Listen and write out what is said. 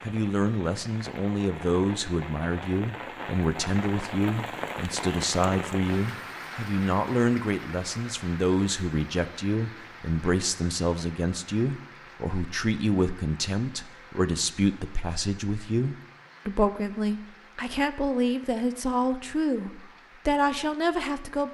Have you learned lessons only of those who admired you and were tender with you and stood aside for you? Have you not learned great lessons from those who reject you, embrace themselves against you, or who treat you with contempt or dispute the passage with you? Brokenly, I can't believe that it's all true, that I shall never have to go